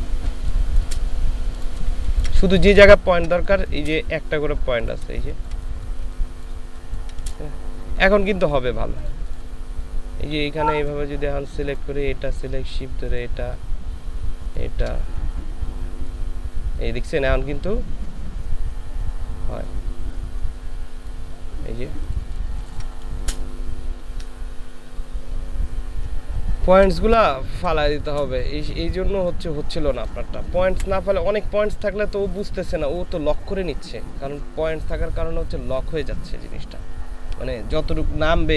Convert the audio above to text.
শুধু যে জায়গা পয়েন্ট দরকার এই যে একটা করে পয়েন্ট আছে এই যে এখন কিন্তু হবে ভালো এই যে এখানে এইভাবে যদি এখন সিলেক্ট করে এটা সিলেক্ট শিফট ধরে এটা এটা এই দেখছেন এখন কিন্তু হয় এই যে পয়েন্টসগুলা ফালাই দিতে হবে এই জন্য হচ্ছিল না আপনারটা পয়েন্টস না ফেলে অনেক পয়েন্টস থাকলে তো ও বুঝতেছে না ও তো লক করে নিচ্ছে কারণ পয়েন্টস থাকার কারণে হচ্ছে লক হয়ে যাচ্ছে জিনিসটা মানে যতটুকু নামবে